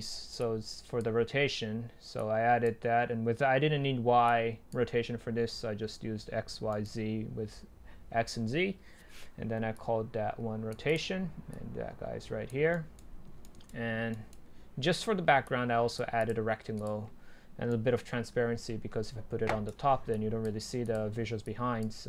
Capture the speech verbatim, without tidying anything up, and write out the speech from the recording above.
So it's for the rotation, so I added that, and with I didn't need Y rotation for this, so I just used X, Y, Z with X and Z, and then I called that one rotation, and that guy's right here. And just for the background, I also added a rectangle and a little bit of transparency, because if I put it on the top, then you don't really see the visuals behind. So